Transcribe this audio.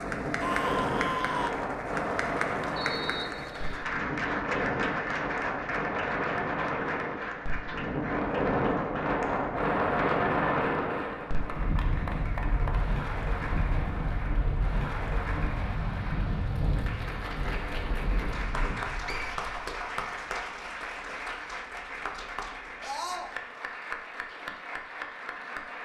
(no speech)